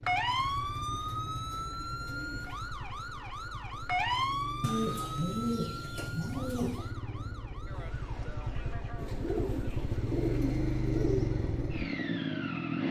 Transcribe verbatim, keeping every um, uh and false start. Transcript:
(no speech)